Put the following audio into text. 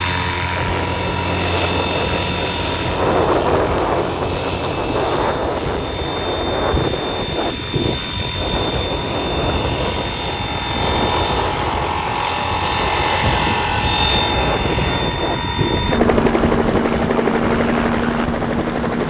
(no speech)